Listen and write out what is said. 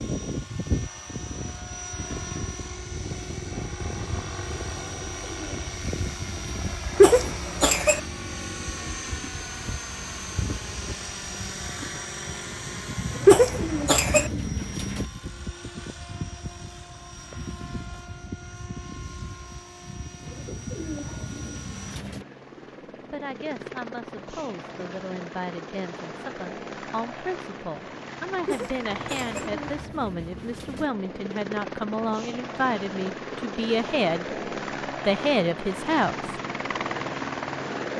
But I guess I must oppose the little invited dancing supper on principle. I might have been a hand at this moment if Mr. Wilmington had not come along and invited me to be the head of his house.